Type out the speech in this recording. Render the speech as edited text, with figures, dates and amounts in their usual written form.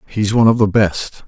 He's one of the best.